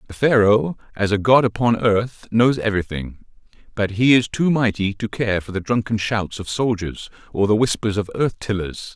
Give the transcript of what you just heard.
Pharaoh, as a god upon earth, knows everything, but he is too mighty to care for the drunken shouts of soldiers or the whispers of earth-tillers.